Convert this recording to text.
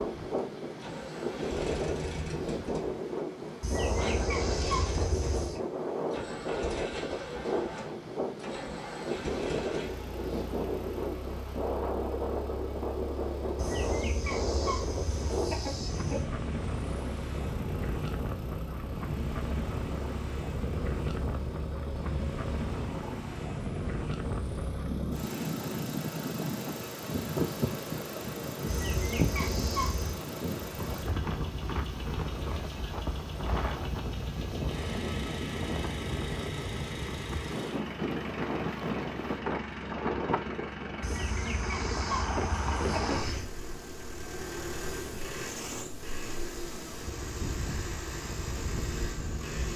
(no speech)